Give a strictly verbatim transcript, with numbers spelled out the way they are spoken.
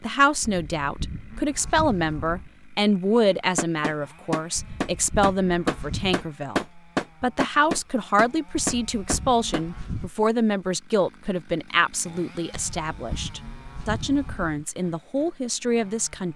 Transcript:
The House, no doubt, could expel a member, and would, as a matter of course, expel the member for Tankerville. But the House could hardly proceed to expulsion before the member's guilt could have been absolutely established. Such an occurrence in the whole history of this country